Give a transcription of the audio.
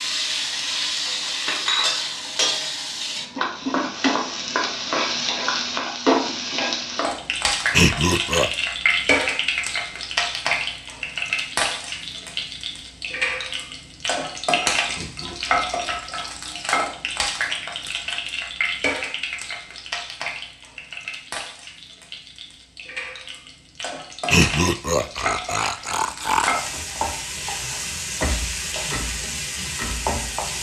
(no speech)